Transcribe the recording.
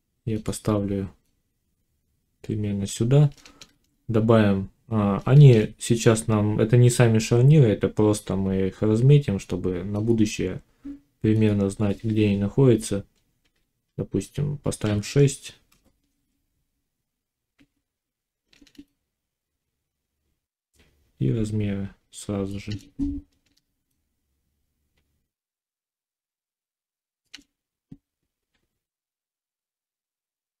Я поставлю примерно сюда. Добавим. Они сейчас нам, это не сами шарниры, это просто мы их разметим, чтобы на будущее примерно знать, где они находятся. Допустим, поставим 6. И размеры сразу же.